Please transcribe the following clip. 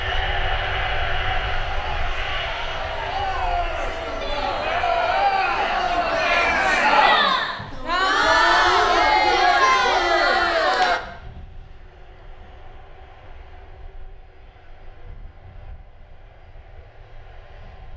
(no speech)